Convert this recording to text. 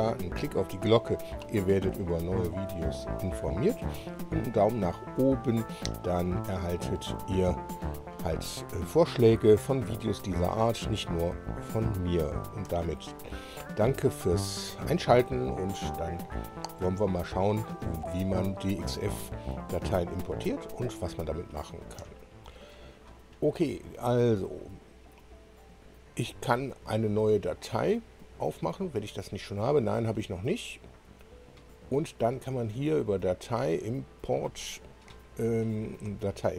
Einen Klick auf die Glocke, ihr werdet über neue Videos informiert, und einen Daumen nach oben, dann erhaltet ihr halt Vorschläge von Videos dieser Art, nicht nur von mir. Und damit danke fürs Einschalten, und dann wollen wir mal schauen, wie man DXF-Dateien importiert und was man damit machen kann. Okay, also ich kann eine neue Datei aufmachen, wenn ich das nicht schon habe. Nein, habe ich noch nicht. Und dann kann man hier über Datei, Import, Datei